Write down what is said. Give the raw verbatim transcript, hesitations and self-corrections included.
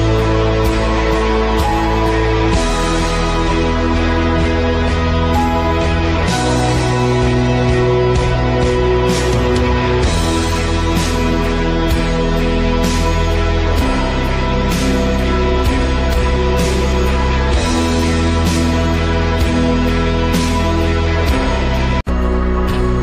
(no speech)